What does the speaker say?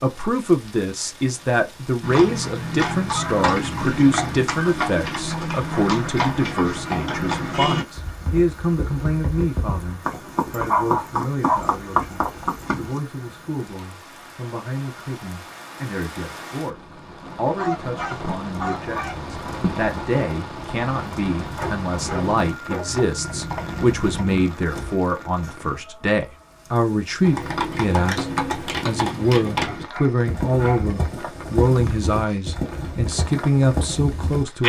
A proof of this is that the rays of different stars produce different effects according to the diverse natures of bodies. He has come to complain of me, Father, cried a voice familiar to Alyosha, the voice of a schoolboy, from behind the curtain. And there is yet a fourth, already touched upon in the objections, that day cannot be unless light exists, which was made therefore on the first day. Our retreat, he had asked, as it were, quivering all over, rolling his eyes, and skipping up so close to